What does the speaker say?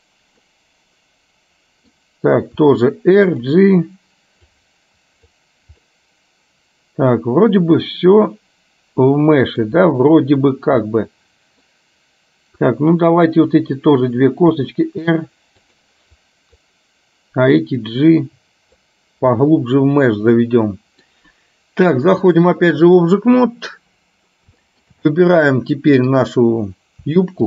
Так, тоже RG. Так, вроде бы все в меше, да, вроде бы как бы. Так, ну давайте вот эти тоже две косточки R, а эти G поглубже в меш заведем. Так, заходим опять же в Object Mode, выбираем теперь нашу юбку.